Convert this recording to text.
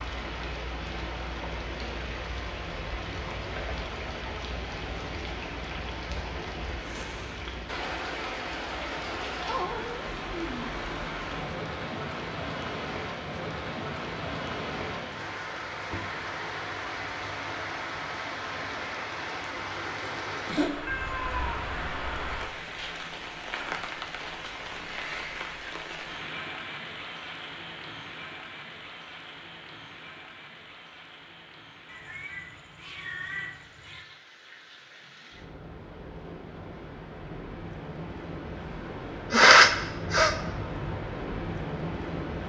(no speech)